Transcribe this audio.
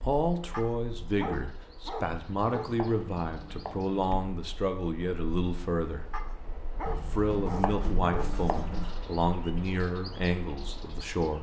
All Troy's vigor spasmodically revived to prolong the struggle yet a little further. A frill of milk-white foam along the nearer angles of the shore.